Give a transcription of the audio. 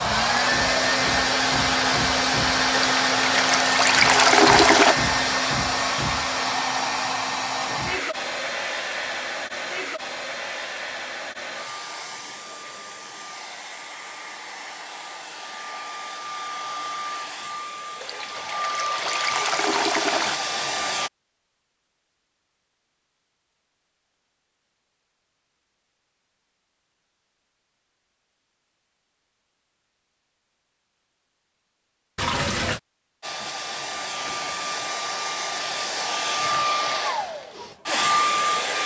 (no speech)